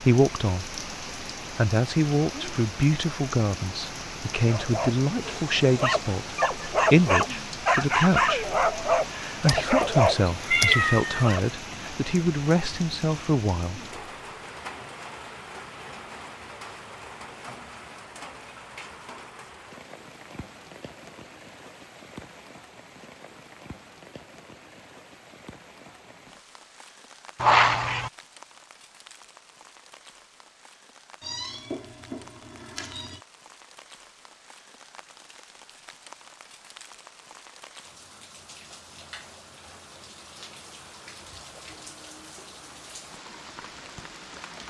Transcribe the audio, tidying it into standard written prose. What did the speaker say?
He walked on, and as he walked through beautiful gardens, he came to a delightful shady spot, in which stood a couch, and he thought to himself, as he felt tired, that he would rest himself for a while.